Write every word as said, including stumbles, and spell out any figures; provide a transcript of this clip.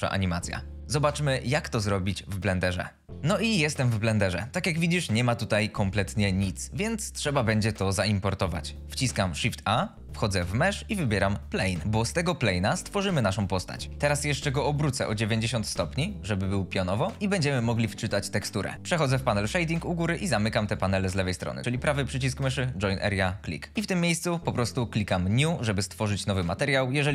animacja. Zobaczmy, jak to zrobić w Blenderze. No i jestem w Blenderze. Tak jak widzisz, nie ma tutaj kompletnie nic, więc trzeba będzie to zaimportować. Wciskam Shift A, wchodzę w Mesh i wybieram Plane, bo z tego plane'a stworzymy naszą postać. Teraz jeszcze go obrócę o dziewięćdziesiąt stopni, żeby był pionowo i będziemy mogli wczytać teksturę. Przechodzę w panel Shading u góry i zamykam te panele z lewej strony, czyli prawy przycisk myszy, Join Area, klik. I w tym miejscu po prostu klikam New, żeby stworzyć nowy materiał. Jeżeli